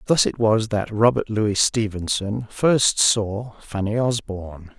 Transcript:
Thus it was that Robert Louis Stevenson first saw Fanny Osborne.